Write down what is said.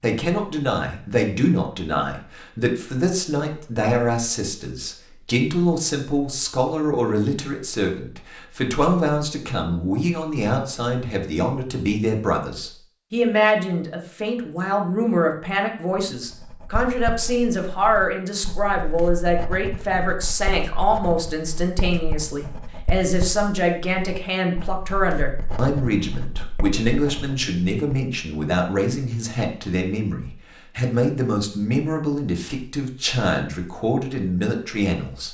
They cannot deny, they do not deny, that for this night they are our sisters. Gentle or simple, scholar or illiterate servant, for 12 hours to come we on the outside have the honor to be their brothers." He imagined a faint wild rumor of panicked voices, conjured up scenes of horror indescribable as that great fabric sank almost instantaneously, as if some gigantic hand plucked her under. Fine regiment, which an Englishman should never mention without raising his hat to their memory, had made the most memorable and effective charge recorded in military annals.